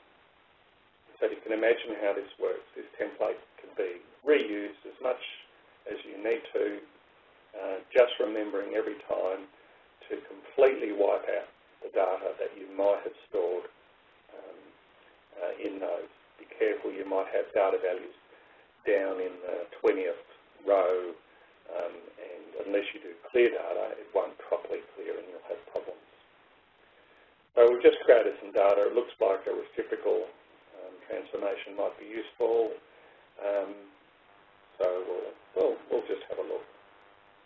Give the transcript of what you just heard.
So you can imagine how this works. This template can be reused as much as you need to, just remembering every time to completely wipe out the data that you might have stored in those. Be careful, you might have data values down in the 20th row, and unless you do clear data, it won't properly clear and you'll have problems. So we've just created some data. It looks like a reciprocal transformation might be useful. So we'll just have a look.